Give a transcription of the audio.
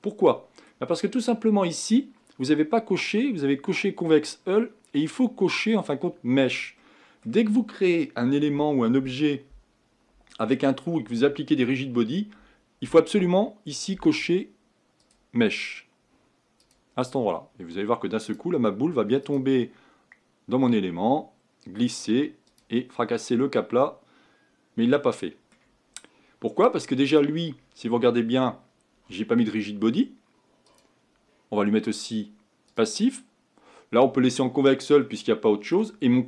Pourquoi? Parce que tout simplement ici, vous n'avez pas coché, vous avez coché convexe hull, et il faut cocher en fin de compte mesh. Dès que vous créez un élément ou un objet avec un trou et que vous appliquez des rigid body, il faut absolument ici cocher mesh. À cet endroit-là. Et vous allez voir que d'un seul coup, là, ma boule va bien tomber dans mon élément, glisser et fracasser le cap là, mais il ne l'a pas fait. Pourquoi? Parce que déjà lui, si vous regardez bien, j'ai pas mis de rigid body. On va lui mettre aussi passif. Là, on peut laisser en convexe hull puisqu'il n'y a pas autre chose. Et mon